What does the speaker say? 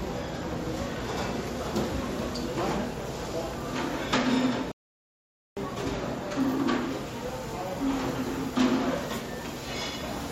(no speech)